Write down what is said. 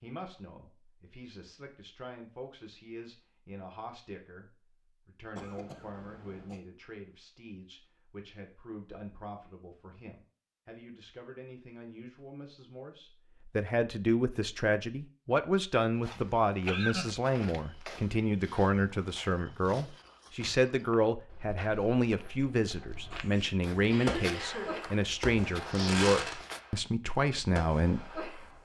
He must know him, if he's as slick as trying folks as he is in a hoss-dicker, returned an old farmer who had made a trade of steeds which had proved unprofitable for him. Have you discovered anything unusual, Mrs. Morse, that had to do with this tragedy? What was done with the body of Mrs. Langmore? Continued the coroner to the servant girl. She said the girl had had only a few visitors, mentioning Raymond Case and a stranger from New York. Asked me twice now, and